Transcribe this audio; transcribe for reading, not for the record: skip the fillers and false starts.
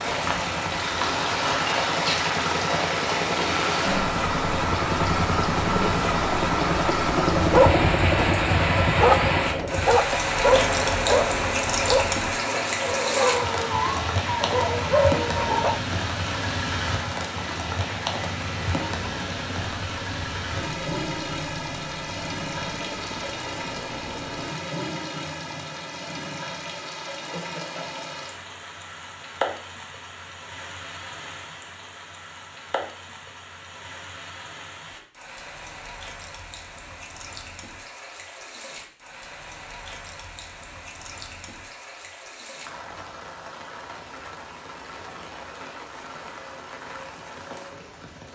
(no speech)